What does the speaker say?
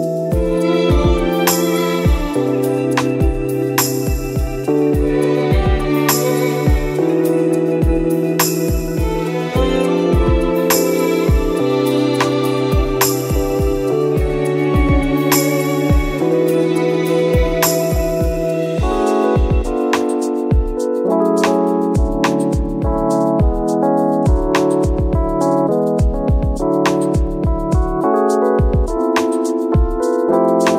(no speech)